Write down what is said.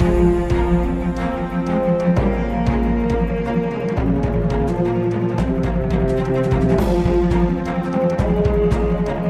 (no speech)